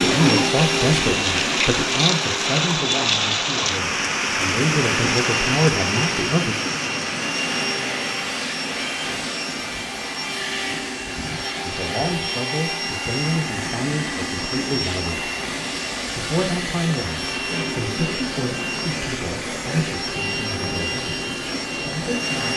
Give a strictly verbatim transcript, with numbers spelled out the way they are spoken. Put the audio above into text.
They fought desperately, but the odds of seven to one were too great, and they would have been overpowered had not the architect. With a long struggle, the Germans and Spaniards were completely routed. Before that time was, some fifty-four people anxiously into the building.